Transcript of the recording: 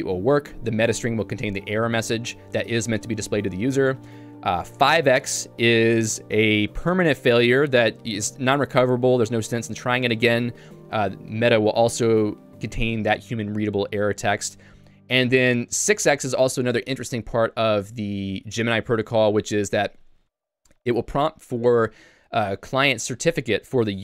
It will work. The meta string will contain the error message that is meant to be displayed to the user. 5x is a permanent failure that is non-recoverable. There's no sense in trying it again. Meta will also contain that human readable error text. And then 6x is also another interesting part of the Gemini protocol, which is that it will prompt for a client certificate for the